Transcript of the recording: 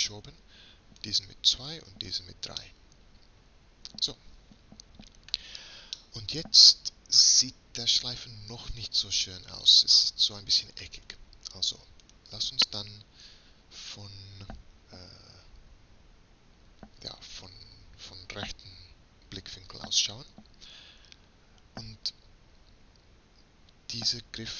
verschoben. Diesen mit 2 und diesen mit 3. So. Und jetzt sieht der Schleifen noch nicht so schön aus. Es ist so ein bisschen eckig. Also, lass uns dann von rechten Blickwinkel ausschauen. Und diese Griffe